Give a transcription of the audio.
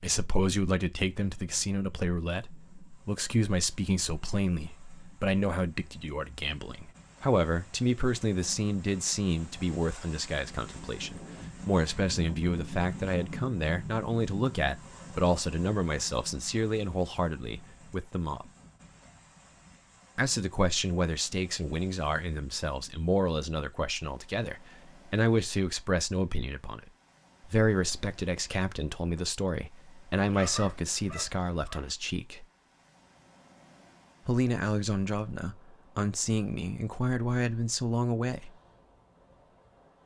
I suppose you would like to take them to the casino to play roulette? Well, excuse my speaking so plainly, but I know how addicted you are to gambling. However, to me personally, the scene did seem to be worth undisguised contemplation, more especially in view of the fact that I had come there not only to look at, but also to number myself sincerely and wholeheartedly with the mob. As to the question whether stakes and winnings are in themselves immoral is another question altogether, and I wish to express no opinion upon it. A very respected ex-captain told me the story, and I myself could see the scar left on his cheek. Polina Alexandrovna, on seeing me, inquired why I had been so long away.